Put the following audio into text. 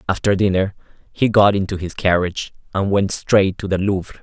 After dinner, he got into his carriage and went straight to the Louvre.